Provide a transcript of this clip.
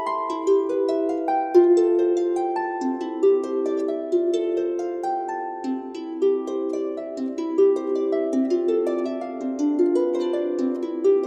(no speech)